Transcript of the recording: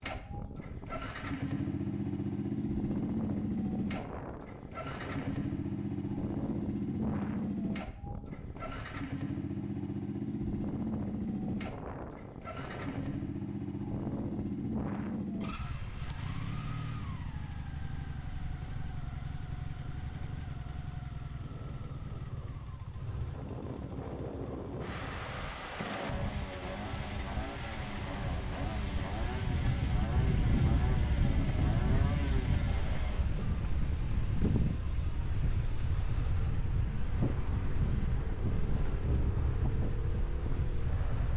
(no speech)